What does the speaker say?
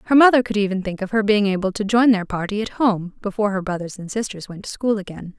Her mother could even think of her being able to join their party at home before her brothers and sisters went to school again.